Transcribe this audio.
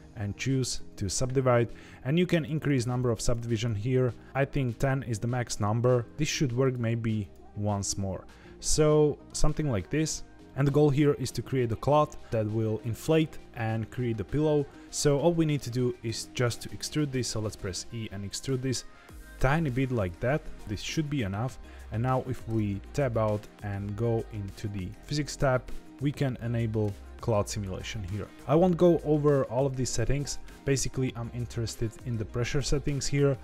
and choose to subdivide, and you can increase number of subdivision here. I think 10 is the max number. This should work maybe once more. So something like this. And the goal here is to create a cloth that will inflate and create a pillow. So all we need to do is just to extrude this. So let's press E and extrude this tiny bit like that. This should be enough. And now if we tab out and go into the physics tab, we can enable cloud simulation here. I won't go over all of these settings. Basically, I'm interested in the pressure settings here.